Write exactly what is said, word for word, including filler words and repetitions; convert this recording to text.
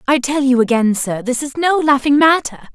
I tell you again, sir, this is no laughing matter.